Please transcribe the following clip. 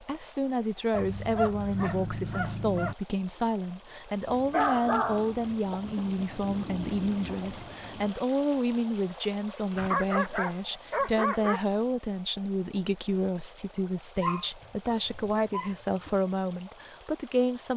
As soon as it rose, everyone in the boxes and stalls became silent, and all the men, old and young, in uniform and evening dress, and all the women with gems on their bare flesh, turned their whole attention with eager curiosity to the stage. Natasha quieted herself for a moment, but again some